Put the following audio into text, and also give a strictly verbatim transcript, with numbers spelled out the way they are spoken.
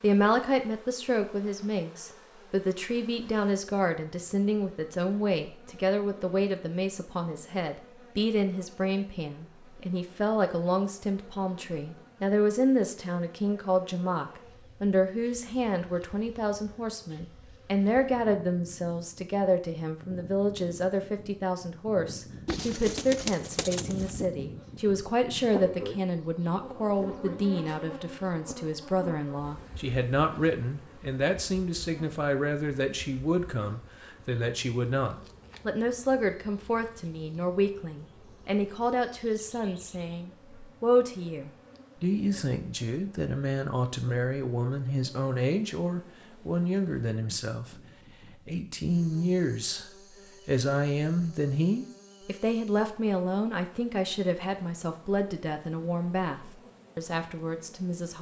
The Amalekite met the stroke with his mace, but the tree beat down his guard, and descending with its own weight, together with the weight of the mace upon his head, beat in his brain pan, and he fell like a long stemmed palm tree. Now there was in this town a king called Jamak, under whose hand were twenty thousand horsemen, and there gathered themselves together to him from the villages other fifty thousand horse, who pitched their tents facing the city. She was quite sure that the canon would not quarrel with the dean out of deference to his brother-in-law. She had not written, and that seemed to signify rather that she would come than that she would not. Let no sluggard come forth to me, nor weakling. And he called out to his sons, saying, Woe to you! Do you think, Jude, that a man ought to marry a woman his own age, or one younger than himself? Eighteen years as I am than he? If they had left me alone, I think I should have had myself bled to death in a warm bath. Afterwards to Missus